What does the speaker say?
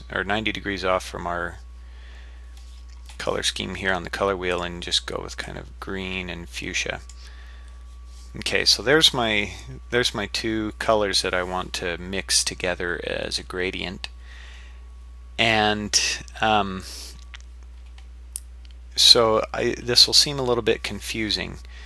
or 90 degrees off from our color scheme here on the color wheel and just go with kind of green and fuchsia. Okay, so there's my two colors that I want to mix together as a gradient. And so this will seem a little bit confusing.